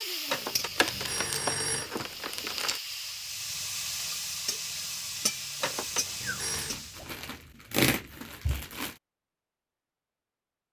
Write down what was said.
(no speech)